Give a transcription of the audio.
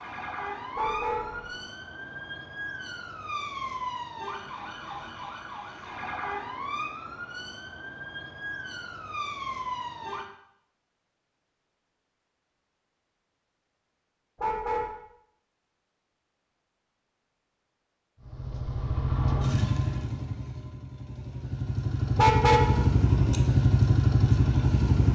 (no speech)